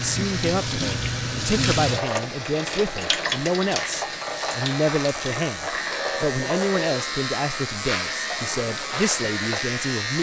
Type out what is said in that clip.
He soon came up to her, and taking her by the hand, advanced with her, and no one else, and he never left her hand. But when any one else came to ask her to dance, he said, "This lady is dancing with me."